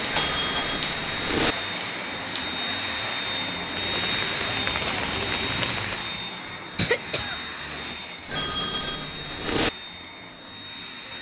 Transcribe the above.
(no speech)